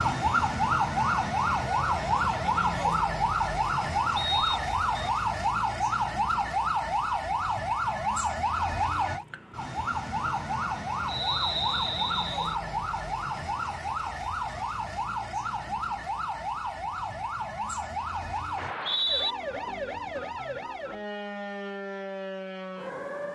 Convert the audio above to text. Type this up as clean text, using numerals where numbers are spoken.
(no speech)